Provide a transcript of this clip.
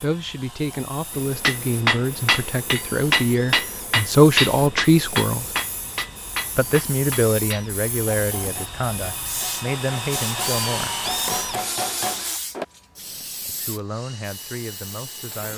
Doves should be taken off the list of game birds and protected throughout the year, and so should all tree squirrels. But this mutability and irregularity of his conduct made them hate him still more. Who alone had 3 of the most desirable